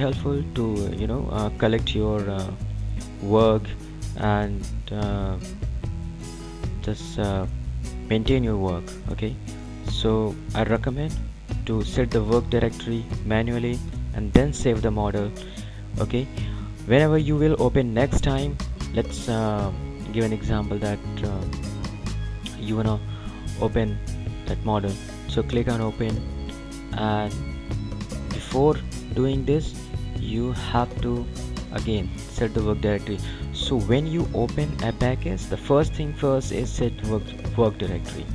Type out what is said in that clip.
helpful to collect your work and just maintain your work. Okay, so I recommend to set the work directory manually and then save the model. Okay, whenever you will open next time, let's give an example that you wanna open that model. So click on open, and before doing this you have to again set the work directory. So when you open a package, the first thing first is set work directory.